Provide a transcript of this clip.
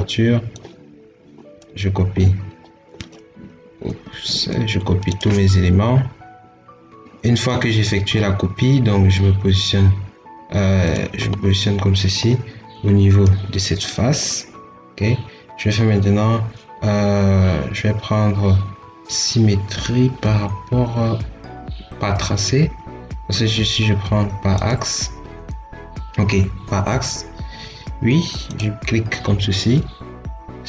je copie. Je copie tous mes éléments. Une fois que j'ai effectué la copie, donc je me positionne comme ceci au niveau de cette face. Ok, je vais faire maintenant, je vais prendre symétrie par rapport par tracé. Parce que si je prends par axe, ok, par axe, oui, je clique comme ceci.